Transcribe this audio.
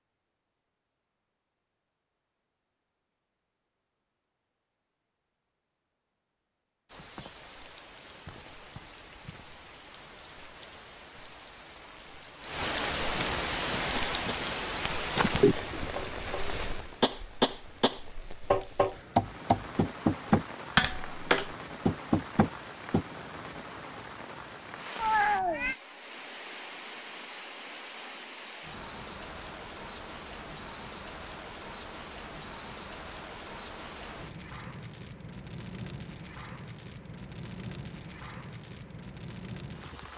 (no speech)